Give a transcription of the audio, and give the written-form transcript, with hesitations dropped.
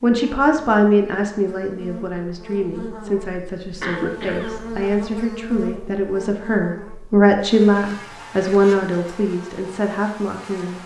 When she paused by me and asked me lightly of what I was dreaming, since I had such a sober face, I answered her truly that it was of her, whereat she laughed, as one not ill-pleased, and said half-mockingly,